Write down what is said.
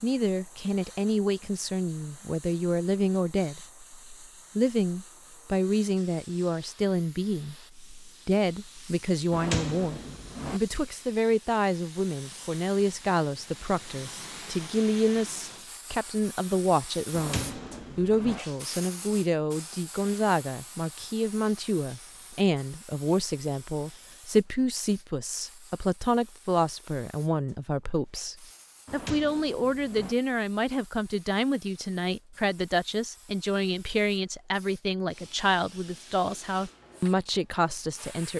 Neither can it any way concern you whether you are living or dead. Living, by reason that you are still in being. Dead, because you are no more. Betwixt the very thighs of women, Cornelius Gallus the proctor, Tigillianus, captain of the watch at Rome, Ludovico, son of Guido di Gonzaga, Marquis of Mantua, and, of worse example, Speusippus, a Platonic philosopher and one of our popes. If we'd only ordered the dinner, I might have come to dine with you tonight, cried the Duchess, enjoying and peering into everything like a child with its doll's house. Much it cost us to enter